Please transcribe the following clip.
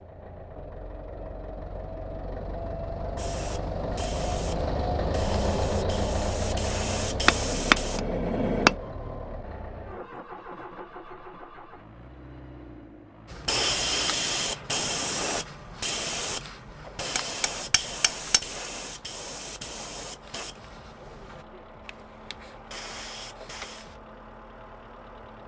(no speech)